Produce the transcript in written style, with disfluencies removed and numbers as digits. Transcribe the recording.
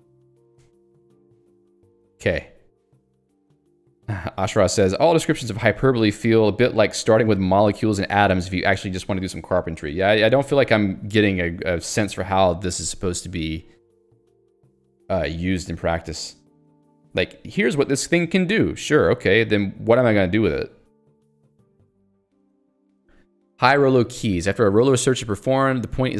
Okay. Ashra says, all descriptions of hyperbole feel a bit like starting with molecules and atoms if you actually just want to do some carpentry. Yeah, I don't feel like I'm getting a sense for how this is supposed to be used in practice. Like, here's what this thing can do. Sure, okay, then what am I going to do with it? High Rollo keys. After a Rollo search is performed, the point